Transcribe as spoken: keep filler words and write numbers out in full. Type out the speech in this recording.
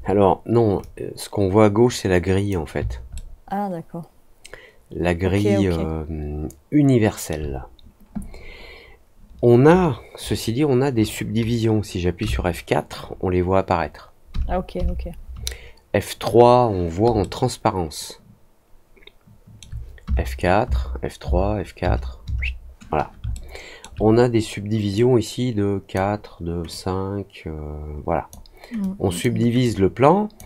Alors, non, ce qu'on voit à gauche, c'est la grille, en fait. Ah, d'accord. La grille okay, okay. Euh, universelle. On a, ceci dit, on a des subdivisions. Si j'appuie sur F quatre, on les voit apparaître. Ah, ok, ok. F trois, on voit en transparence. F quatre, F trois, F quatre, voilà. On a des subdivisions ici de quatre, de cinq, euh, voilà. Mmh. On subdivise le plan